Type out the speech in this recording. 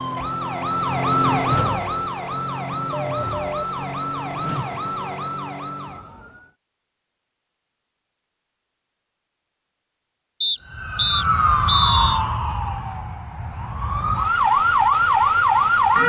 (no speech)